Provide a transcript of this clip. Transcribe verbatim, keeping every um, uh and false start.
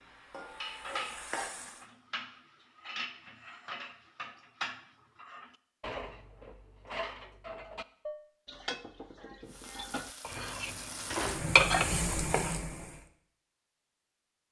(no speech)